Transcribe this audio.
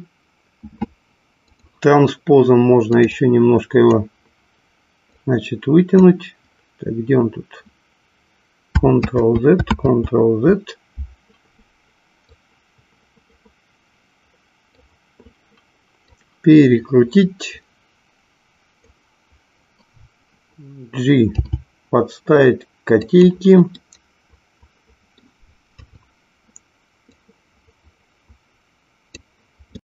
транспозом можно еще немножко его, значит, вытянуть. Так, где он тут? Ctrl-Z, Ctrl-Z. Перекрутить. G. Подставить котейки.